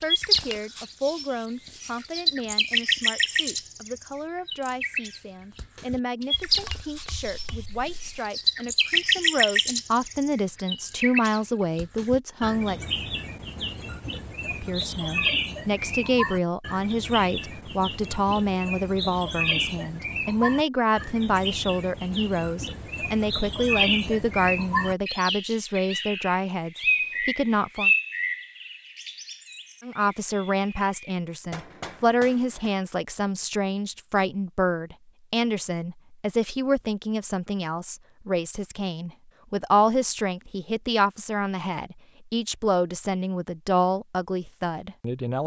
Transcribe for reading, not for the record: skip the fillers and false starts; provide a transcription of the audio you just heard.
first appeared a full-grown, confident man in a smart suit of the color of dry sea sand, in a magnificent pink shirt with white stripes and a crimson rose. Off in the distance, 2 miles away, the woods hung like pure snow. Next to Gabriel, on his right, walked a tall man with a revolver in his hand, and when they grabbed him by the shoulder and he rose, and they quickly led him through the garden where the cabbages raised their dry heads, he could not form. The young officer ran past Anderson, fluttering his hands like some strange, frightened bird. Anderson, as if he were thinking of something else, raised his cane. With all his strength he hit the officer on the head, each blow descending with a dull, ugly thud.